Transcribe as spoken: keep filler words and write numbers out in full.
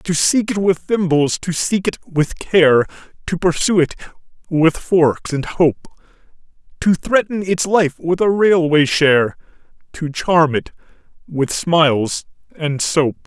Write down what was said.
to seek it with thimbles, to seek it with care, to pursue it with forks and hope, to threaten its life with a railway share, to charm it with smiles and soap.